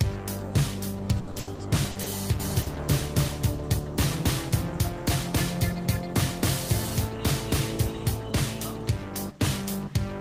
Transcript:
(no speech)